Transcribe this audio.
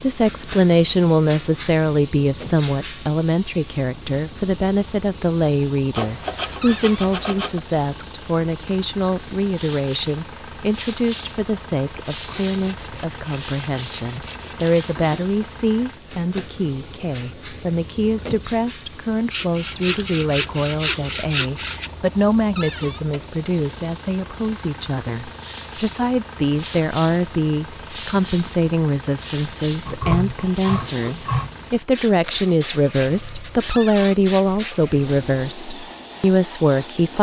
This explanation will necessarily be of somewhat elementary character for the benefit of the lay reader, whose indulgence is asked for an occasional reiteration introduced for the sake of clearness of comprehension. There is a battery C and a key K. When the key is depressed, current flows through the relay coils at A, but no magnetism is produced as they oppose each other. Besides these, there are the compensating resistances and condensers. If the direction is reversed, the polarity will also be reversed. Continuous work E5